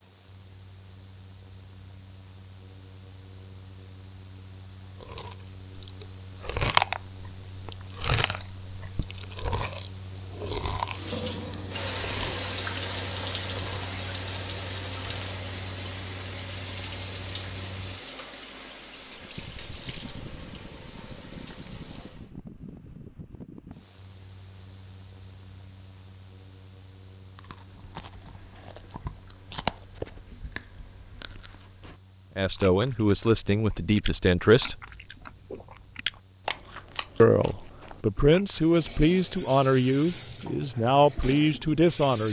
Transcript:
asked Owen, who was listening with the deepest interest. Girl, the prince who was pleased to honor you is now pleased to dishonor